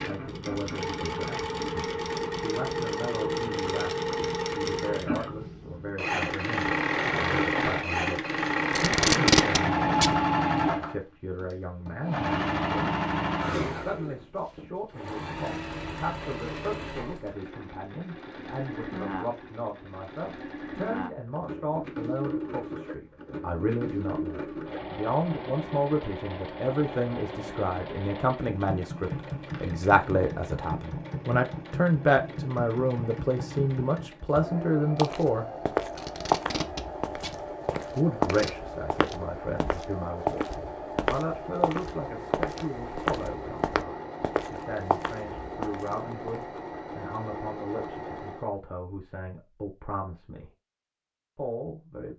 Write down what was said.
That wasn't the case with Ashton. He left the metal easy left. He was very artless, or very comprehensive, and very flat on the lips. Except you're a young man. He suddenly stopped short in his walk, cast a reproachful look at his companion, and with an abrupt nod to myself, turned and marched off alone across the street. I really do not know. Beyond once more repeating that everything is described in the accompanying manuscript exactly as it happened. When I turned back to my room, the place seemed much pleasanter than before. Good gracious, I said to my friend with whom I was walking. Why, that fellow looks like a statue of Apollo come to life. He sat entranced through Robin Hood and hung upon the lips of the contralto who sang, "Oh, Promise Me." Paul, very